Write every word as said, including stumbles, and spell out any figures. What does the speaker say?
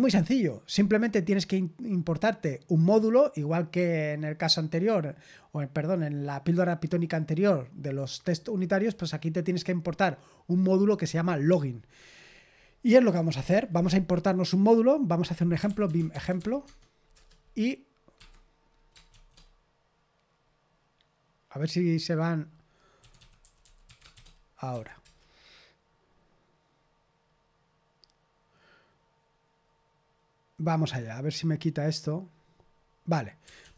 Muy sencillo, simplemente tienes que importarte un módulo, igual que en el caso anterior, o perdón, en la píldora pitónica anterior de los test unitarios, pues aquí te tienes que importar un módulo que se llama login. Y es lo que vamos a hacer, vamos a importarnos un módulo, vamos a hacer un ejemplo, Vim ejemplo, y a ver si se van ahora. Vamos allá, a ver si me quita esto. Vale,